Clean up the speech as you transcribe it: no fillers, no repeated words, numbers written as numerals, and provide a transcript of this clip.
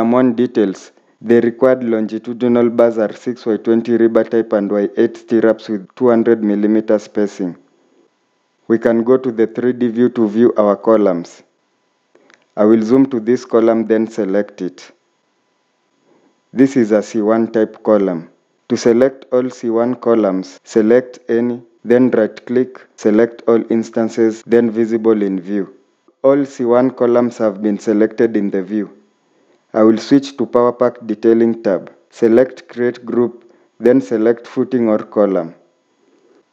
M1 details. The required longitudinal bars are 6Y20 rebar type and Y8 stirrups with 200mm spacing. We can go to the 3D view to view our columns. I will zoom to this column, then select it. This is a C1 type column. To select all C1 columns, select any, then right-click, select all instances, then visible in view. All C1 columns have been selected in the view. I will switch to PowerPack Detailing tab. Select Create Group, then select Footing or Column.